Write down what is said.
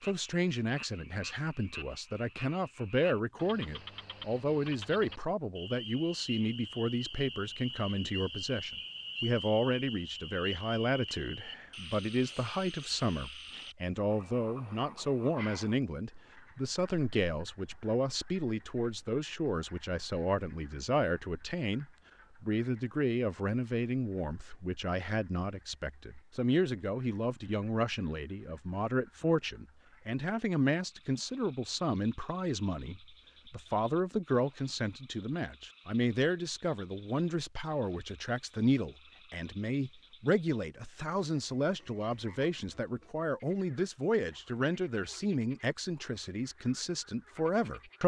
So strange an accident has happened to us that I cannot forbear recording it, although it is very probable that you will see me before these papers can come into your possession. We have already reached a very high latitude, but it is the height of summer, and although not so warm as in England, the southern gales which blow us speedily towards those shores which I so ardently desire to attain breathe a degree of renovating warmth which I had not expected. Some years ago he loved a young Russian lady of moderate fortune, and having amassed a considerable sum in prize money, the father of the girl consented to the match. I may there discover the wondrous power which attracts the needle, and may regulate 1,000 celestial observations that require only this voyage to render their seeming eccentricities consistent forever.